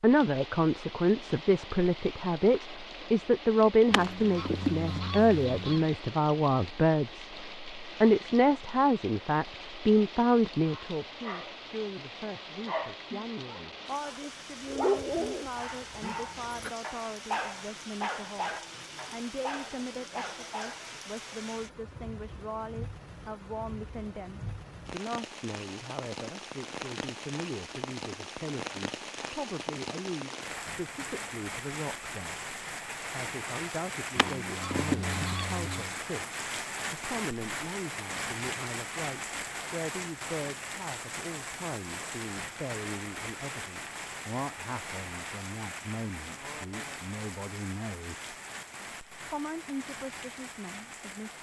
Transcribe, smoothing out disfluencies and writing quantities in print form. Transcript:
Another consequence of this prolific habit is that the robin has to make its nest earlier than most of our wild birds, and its nest has in fact been found near Torquay during the first week of January. All this tribunal is martyred and defied the authority of Westminster Hall, and daily committed execution which the most distinguished royalists have warmly condemned. The last named, however, which will be familiar to readers of Tennyson, probably alludes specifically to the rock duck, as is undoubtedly David Byron's Talbot Cliff, a prominent landmark in the Isle of Wight, where these birds have at all times been sparingly in evidence. What happened from that moment, nobody knows. Common and superstitious men admit